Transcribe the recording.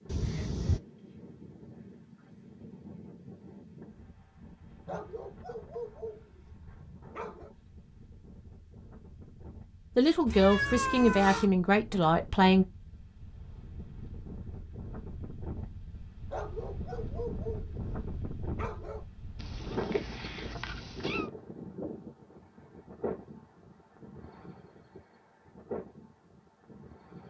The little girl frisking about him in great delight, playing